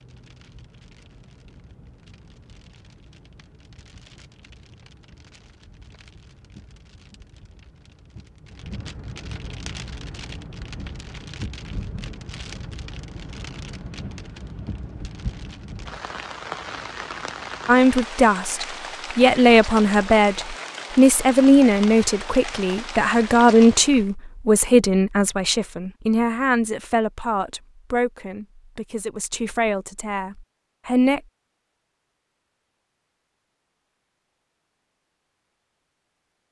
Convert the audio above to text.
Armed with dust, yet lay upon her bed, Miss Evelina noted quickly that her garden too was hidden as by chiffon. In her hands it fell apart, broken, because it was too frail to tear. Her neck